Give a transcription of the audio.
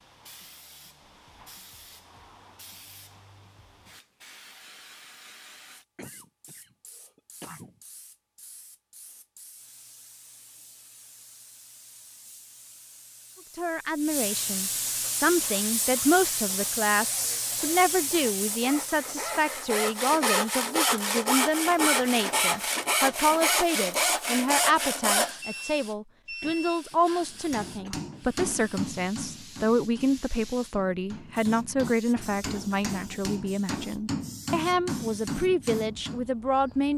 Her admiration, something that most of the class could never do with the unsatisfactory organs of vision given them by Mother Nature. Her color faded, and her appetite at table dwindled almost to nothing. But this circumstance, though it weakened the papal authority, had not so great an effect as might naturally be imagined. Wareham was a pretty village with a broad main